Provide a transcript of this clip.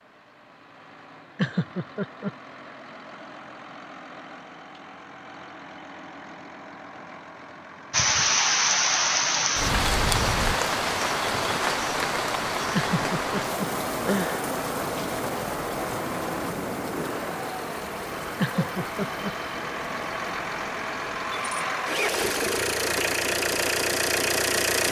(no speech)